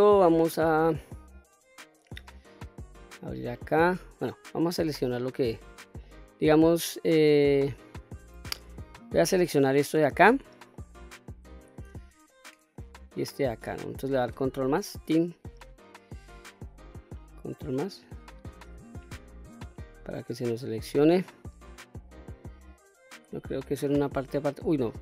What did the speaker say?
Vamos a abrir acá. Bueno, vamos a seleccionar lo que digamos. Voy a seleccionar esto de acá y este de acá, ¿no? Entonces le voy a dar control más, control más para que se nos seleccione. No creo que eso era una parte aparte. Uy, no,